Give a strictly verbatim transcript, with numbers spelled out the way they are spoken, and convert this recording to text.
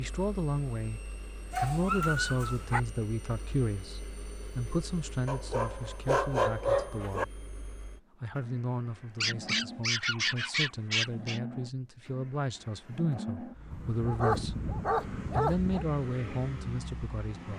We strolled a long way and loaded ourselves with things that we thought curious, and put some stranded starfish carefully back into the water. I hardly know enough of the race at this moment to be quite certain whether they had reason to feel obliged to us for doing so, or the reverse, and then made our way home to Mister Pagotti's bar.